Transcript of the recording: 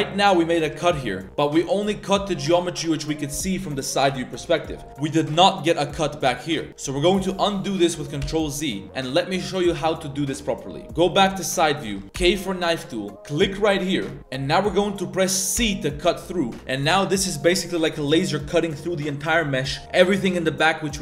Right now we made a cut here, but we only cut the geometry which we could see from the side view perspective. We did not get a cut back here. So we're going to undo this with Ctrl Z, and let me show you how to do this properly. Go back to side view, K for knife tool, click right here, and now we're going to press C to cut through. And now this is basically like a laser cutting through the entire mesh, everything in the back which